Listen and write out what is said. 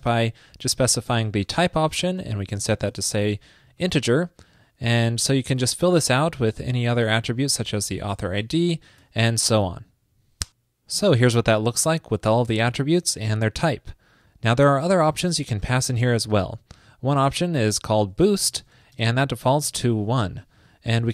by just specifying the type option, and we can set that to say integer. And so you can just fill this out with any other attributes such as the author ID and so on. So here's what that looks like with all of the attributes and their type. Now there are other options you can pass in here as well. One option is called boost, and that defaults to 1. And we